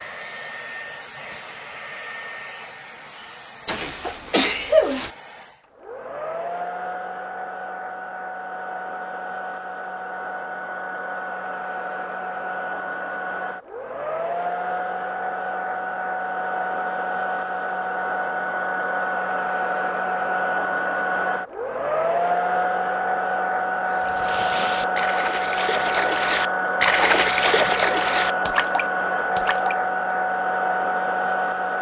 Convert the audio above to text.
(no speech)